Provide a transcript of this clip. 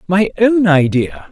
My own idea.